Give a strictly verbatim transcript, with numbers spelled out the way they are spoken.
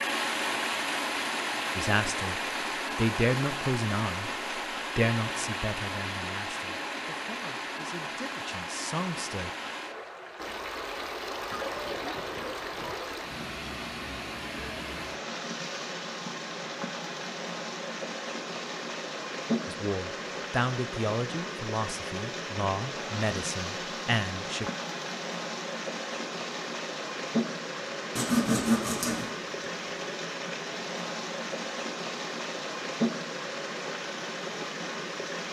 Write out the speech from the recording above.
Disaster. They dared not close an eye, dare not see better than the master. The frog is a diligent songster. His war founded theology, philosophy, law, medicine, and chivalry.